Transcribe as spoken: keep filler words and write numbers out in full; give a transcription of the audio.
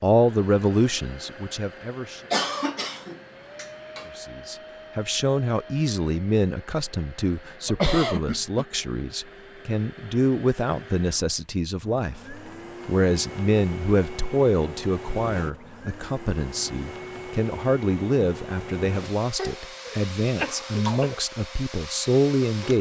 All the revolutions which have ever have shown how easily men accustomed to superfluous luxuries can do without the necessities of life, whereas men who have toiled to acquire a competency can hardly live after they have lost it. Advance amongst a people solely engaged